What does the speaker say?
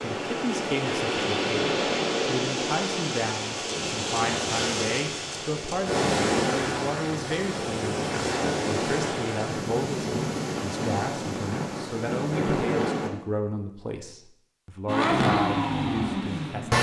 Kittens came to such a location, he would entice them down some fine sunny day to a part of the lake where the water was very clear. They first cleared out the boulders and grass and ferns so that only potatoes could be grown on the place. If Laura used to